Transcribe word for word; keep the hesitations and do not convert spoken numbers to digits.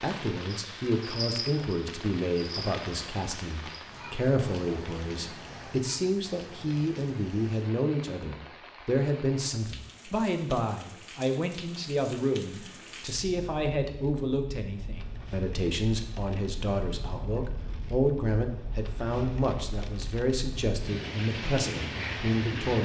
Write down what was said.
Afterwards, he had caused inquiries to be made about this casting. Careful inquiries. It seems that he and Vivi had known each other. There had been something. By and by, I went into the other room to see if I had overlooked anything. Meditations on his daughter's outlook, old Grammont had found much that was very suggestive in the precedent of Queen Victoria.